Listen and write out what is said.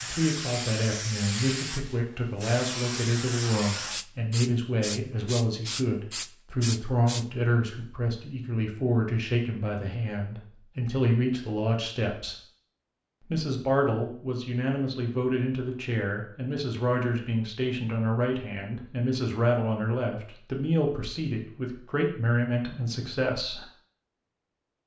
3 o'clock that afternoon, Mr. Pickwick took a last look at his little room, and made his way, as well as he could, through the throng of debtors who pressed eagerly forward to shake him by the hand, until he reached the lodge steps. Mrs. Bartle was unanimously voted into the chair, and Mrs. Rogers being stationed on her right hand, and Mrs. Rattle on her left, the meal proceeded with great merriment and success.